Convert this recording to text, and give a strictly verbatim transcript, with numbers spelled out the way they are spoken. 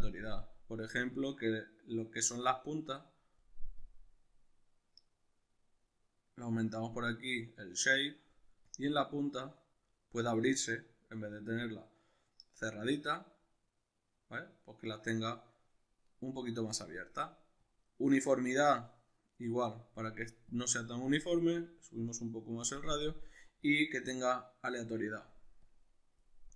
autoridad. Por ejemplo, que lo que son las puntas, lo aumentamos por aquí el shape y en la punta puede abrirse en vez de tenerla cerradita, ¿vale? Pues que las tenga un poquito más abiertas. Uniformidad, igual, para que no sea tan uniforme, subimos un poco más el radio y que tenga aleatoriedad.